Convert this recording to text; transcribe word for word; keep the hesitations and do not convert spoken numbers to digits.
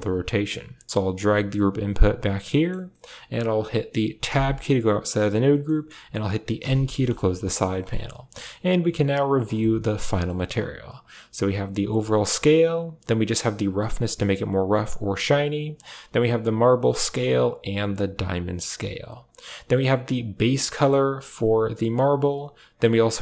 the rotation. So I'll drag the group input back here, and I'll hit the tab key to go outside of the node group, and I'll hit the N key to close the side panel. And we can now review the final material. So we have the overall scale, then we just have the roughness to make it more rough or shiny, then we have the marble scale and the diamond scale. Then we have the base color for the marble, then we also